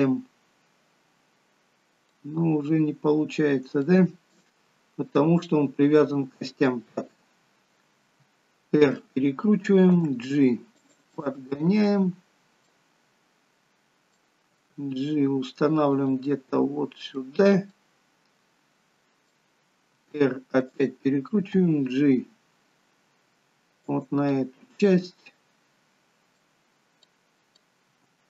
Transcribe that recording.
Ну, уже не получается, да? Потому что он привязан к остям. R перекручиваем, G подгоняем. G устанавливаем где-то вот сюда. R опять перекручиваем, G вот на эту часть.